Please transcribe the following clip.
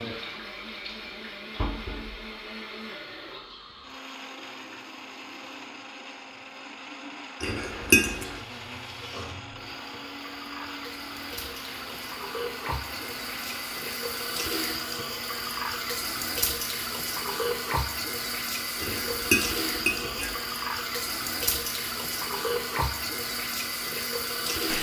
(no speech)